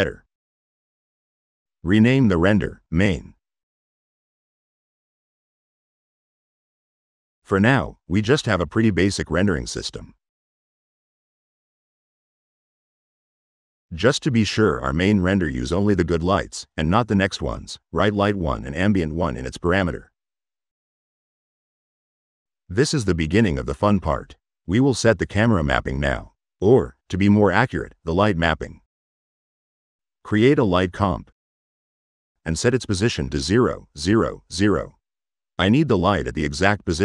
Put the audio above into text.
header. Rename the render main. For now, we just have a pretty basic rendering system. Just to be sure, our main render use only the good lights, and not the next ones, bright light 1 and ambient 1 in its parameter. This is the beginning of the fun part. We will set the camera mapping now, or, to be more accurate, the light mapping. Create a light comp, and set its position to 0, 0, 0. I need the light at the exact position